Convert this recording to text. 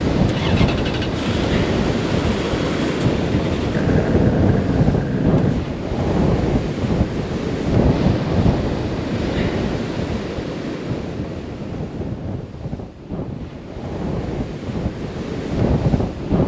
(no speech)